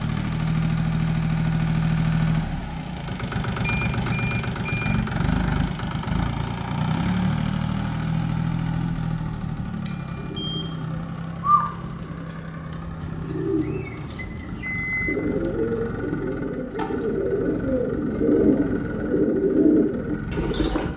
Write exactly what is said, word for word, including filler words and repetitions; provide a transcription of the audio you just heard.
(no speech)